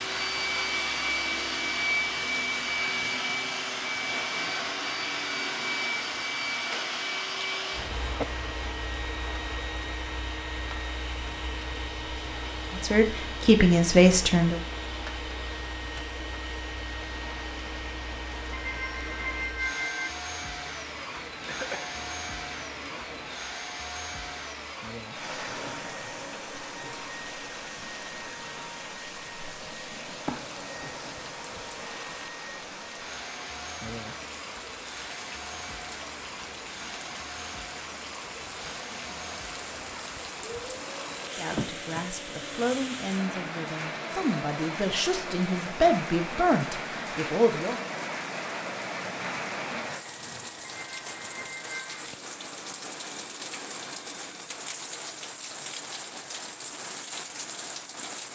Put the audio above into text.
answered, keeping his face turned away. To grasp the floating ends of ribbon. Somebody will just in his bed be burnt. If all your